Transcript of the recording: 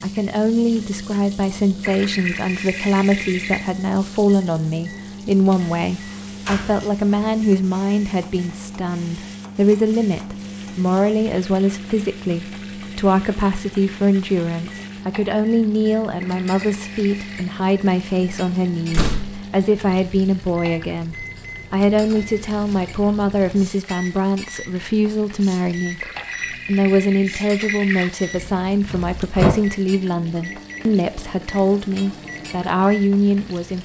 I can only describe my sensations under the calamities that had now fallen on me. In one way, I felt like a man whose mind had been stunned. There is a limit, morally as well as physically, to our capacity for endurance. I could only kneel at my mother's feet and hide my face on her knees, as if I had been a boy again. I had only to tell my poor mother of Mrs. Van Brandt's refusal to marry me, and there was an intelligible motive assigned for my proposing to leave London. Lips had told me that our union was